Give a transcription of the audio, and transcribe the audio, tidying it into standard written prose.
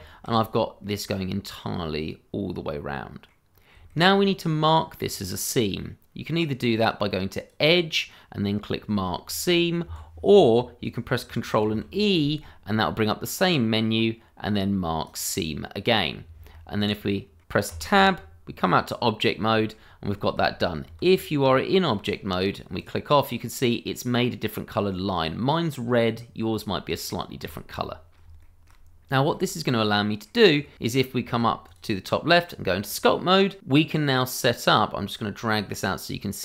And I've got this going entirely all the way around. Now we need to mark this as a seam. You can either do that by going to Edge and then click Mark Seam, or you can press Ctrl and E and that will bring up the same menu and then Mark Seam again. And then if we press Tab, we come out to Object Mode and we've got that done. If you are in Object Mode and we click off, you can see it's made a different coloured line. Mine's red, yours might be a slightly different colour. Now what this is going to allow me to do is if we come up to the top left and go into Sculpt Mode, we can now set up, I'm just going to drag this out so you can see